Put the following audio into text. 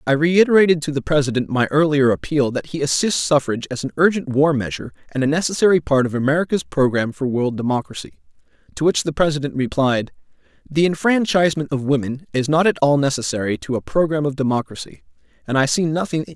I reiterated to the President my earlier appeal that he assist suffrage as an urgent war measure and a necessary part of America's program for world democracy, to which the President replied, "The enfranchisement of women is not at all necessary to a program of democracy, and I see nothing